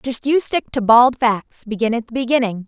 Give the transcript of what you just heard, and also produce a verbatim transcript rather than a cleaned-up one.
Just you stick to bald facts. Begin at the beginning.